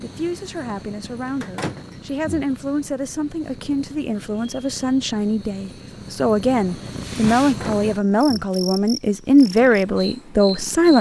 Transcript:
diffuses her happiness around her. She has an influence that is something akin to the influence of a sunshiny day. So again, the melancholy of a melancholy woman is invariably, though silent,